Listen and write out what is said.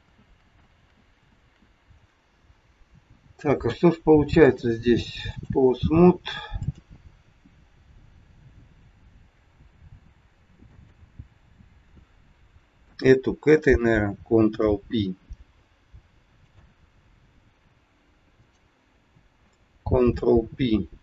Так, а что ж получается здесь по смут? Эту к этой, наверное, Ctrl-P. Ctrl-P.